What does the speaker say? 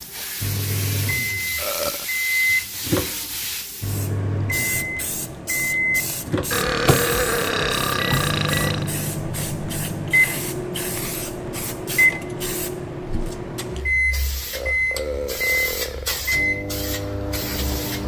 (no speech)